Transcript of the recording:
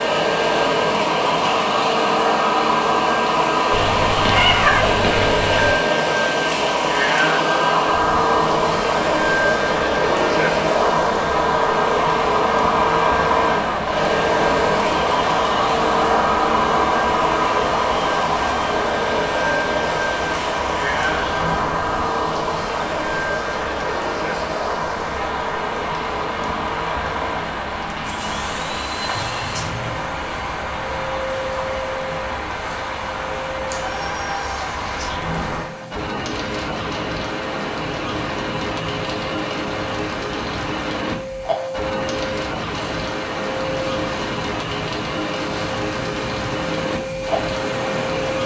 (no speech)